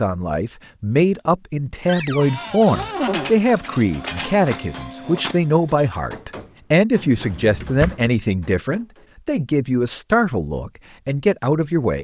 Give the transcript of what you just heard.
on life made up in tabloid form. They have creeds and catechisms which they know by heart. And if you suggest to them anything different, they give you a startled look and get out of your way.